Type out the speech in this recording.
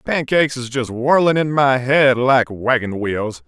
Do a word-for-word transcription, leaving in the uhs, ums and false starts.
Pancakes is just whirling in my head like wagon wheels.